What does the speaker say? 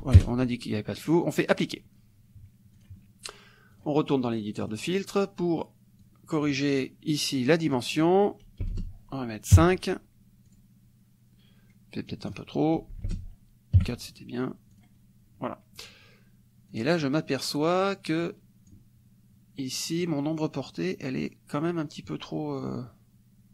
Ouais, on a dit qu'il n'y avait pas de flou, on fait appliquer. On retourne dans l'éditeur de filtre pour corriger ici la dimension. On va mettre 5. C'est peut-être un peu trop. 4 c'était bien. Voilà. Et là je m'aperçois que ici mon ombre portée elle est quand même un petit peu trop